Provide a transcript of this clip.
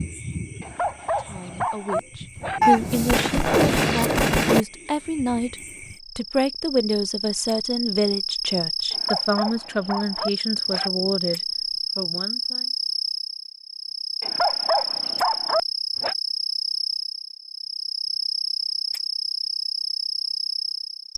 A witch who in the shiftless clock used every night to break the windows of a certain village church. The farmer's trouble and patience was rewarded for one fine.